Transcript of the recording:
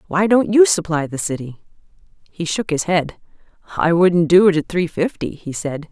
Why don't you supply the city?" He shook his head. "I wouldn't do it at $3.50, he said.